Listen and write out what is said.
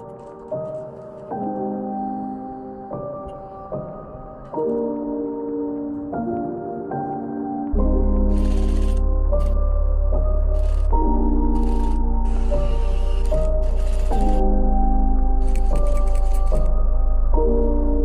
(no speech)